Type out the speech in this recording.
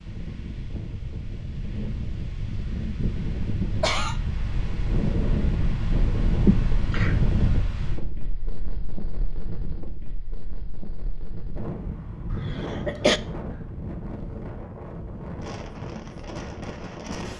(no speech)